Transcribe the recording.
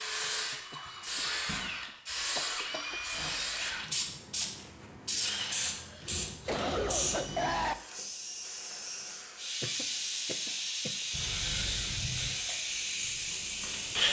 (no speech)